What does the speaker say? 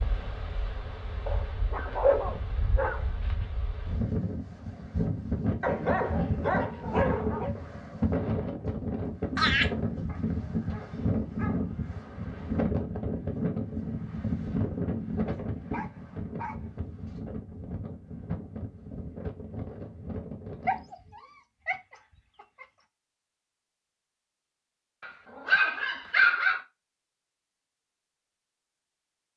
(no speech)